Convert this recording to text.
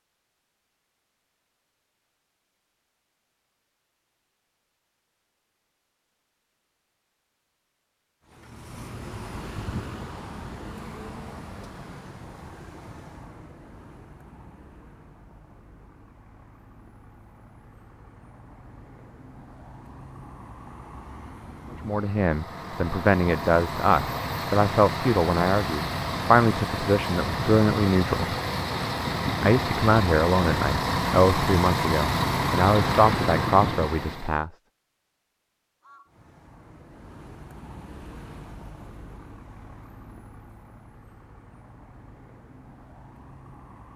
More to him than preventing it does to us, but I felt futile when I argued. Finally took a position that was brilliantly neutral. I used to come out here alone at night, 3 months ago, and I always stopped at that crossroad we just passed.